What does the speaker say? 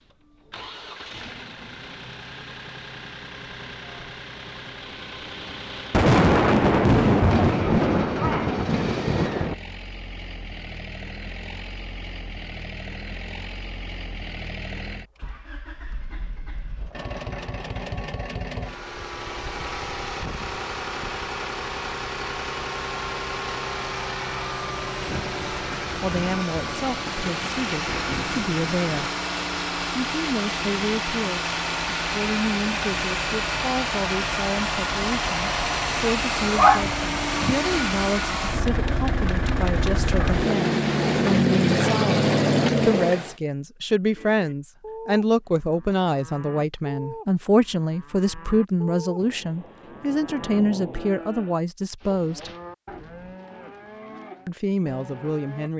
while the animal itself appeared suited to be a bear. Using their slavery tools, exploiting the individuals who had caused all this solemn separation, Ford decided judgment. The other acknowledged the pacific compliment by a gesture of the hand, and then sighed. "The redskins should be friends, and look with open eyes on the white men." Unfortunately for this prudent resolution, his entertainers appeared otherwise disposed. Females of William Henry